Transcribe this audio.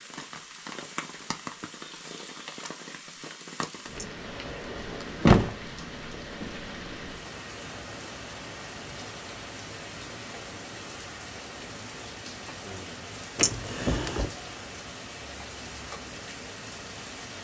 (no speech)